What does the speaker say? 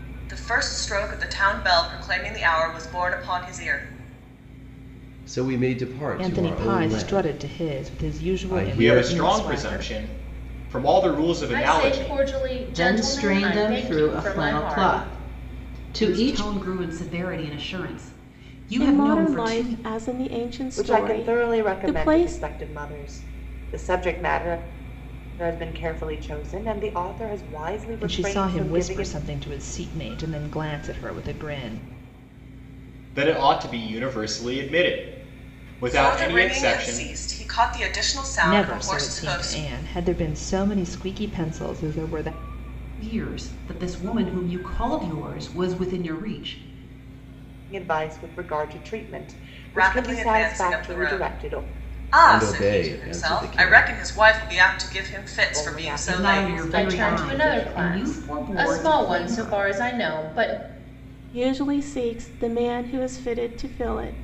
The first stroke of the town bell proclaiming the hour was borne upon his ear. So we may depart Anthony Pye strutted to his with his usual. We have a strong presumption, from all the rules of analogy. I say cordially, then strained them through a flannel cloth. To each tone grew in severity and assurance. You have known for life, as in the ancient story, which I can thoroughly recommend to prospective mothers. The subject matter has been carefully chosen, and the author has wisely refrained. And she saw him whisper something to his seatmate, and then glance at her with a grin. That it ought to be universally admitted, without any exception. Ceased, he caught the additional sound. Never, so it seemed to Anne, had there been so many squeaky pencils as there were that years that this woman whom you called yours was within your reach. Advice with regard to treatment, which can be satisfactorily directed. Said he to himself, I reckon his wife will be apt to give him fits for being so late. I turned to another class, a small one so far as I know, but usually seeks the man who is fitted to fill it.